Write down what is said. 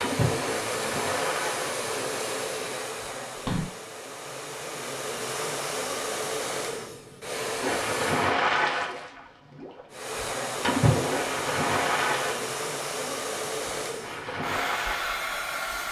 (no speech)